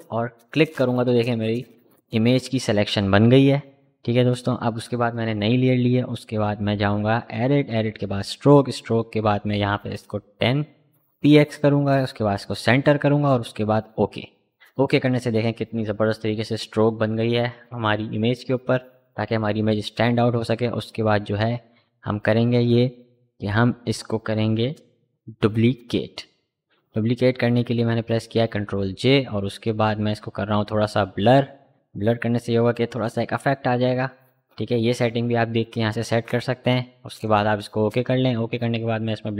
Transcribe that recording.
और क्लिक करूँगा तो देखिए मेरी इमेज की सिलेक्शन बन गई है। ठीक है दोस्तों, अब उसके बाद मैंने नई लेयर ली है। उसके बाद मैं जाऊँगा एडिट के बाद स्ट्रोक के बाद मैं यहाँ पे इसको 10px करूँगा। उसके बाद इसको सेंटर करूँगा और उसके बाद ओके करने से देखें कितनी ज़बरदस्त तरीके से स्ट्रोक बन गई है हमारी इमेज के ऊपर, ताकि हमारी इमेज स्टैंड आउट हो सके। उसके बाद जो है हम करेंगे ये कि हम इसको करेंगे डुप्लीकेट करने के लिए मैंने प्रेस किया Ctrl+J और उसके बाद मैं इसको कर रहा हूँ थोड़ा सा ब्लर करने से ये होगा कि थोड़ा सा एक इफेक्ट आ जाएगा। ठीक है, ये सेटिंग भी आप देख के यहाँ से सेट कर सकते हैं। उसके बाद आप इसको ओके कर लें। ओके करने के बाद मैं इसमें